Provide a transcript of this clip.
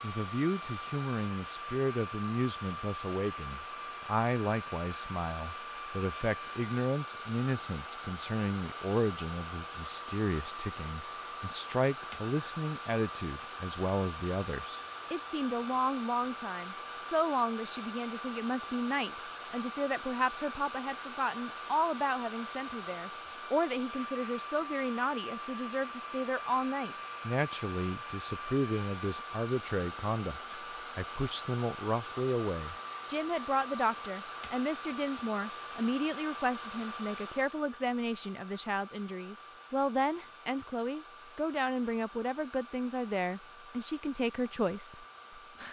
With a view to humoring the spirit of amusement thus awakened, I likewise smile, but affect ignorance and innocence concerning the origin of the mysterious ticking, and strike a listening attitude as well as the others. It seemed a long, long time, so long that she began to think it must be night, and to fear that perhaps her papa had forgotten all about having sent her there, or that he considered her so very naughty as to deserve to stay there all night. Naturally disapproving of this arbitrary conduct, I pushed them roughly away. Jim had brought the doctor, and Mr. Dinsmore immediately requested him to make a careful examination of the child's injuries. Well then, Aunt Chloe, go down and bring up whatever good things are there, and she can take her choice.